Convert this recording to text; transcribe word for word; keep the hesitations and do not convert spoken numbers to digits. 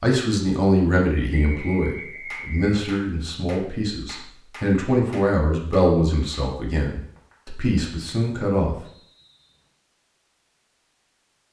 Ice was the only remedy he employed, administered in small pieces, and in twenty-four hours Bell was himself again. The peace was soon cut off.